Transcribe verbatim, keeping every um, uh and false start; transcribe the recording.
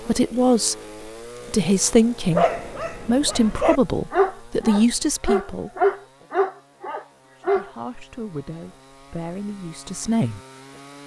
But it was, to his thinking, most improbable that the Eustace people should be harsh to a widow bearing the Eustace name.